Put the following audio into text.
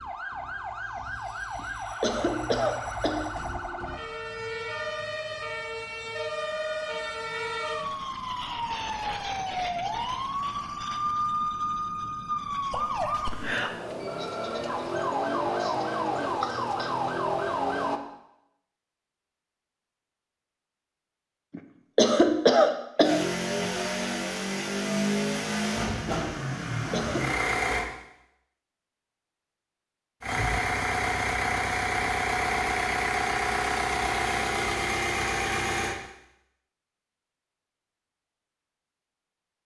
(no speech)